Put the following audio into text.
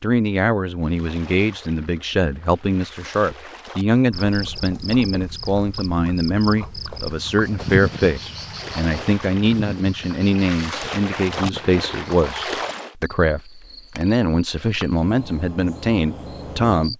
During the hours when he was engaged in the big shed helping Mr. Sharp, the young inventor spent many minutes calling to mind the memory of a certain fair face, and I think I need not mention any names to indicate whose face it was. The craft. And then, when sufficient momentum had been obtained, Tom,